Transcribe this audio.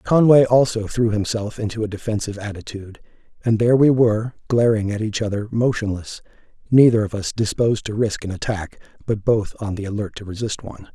Conway also threw himself into a defensive attitude, and there we were, glaring at each other, motionless, neither of us disposed to risk an attack, but both on the alert to resist one.